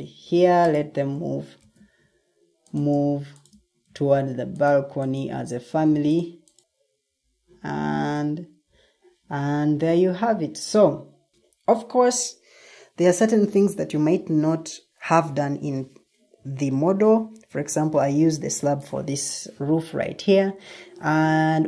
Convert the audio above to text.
Here, let them move towards the balcony as a family, and there you have it. So, of course, there are certain things that you might not have done in the model. For example, I use the slab for this roof right here, and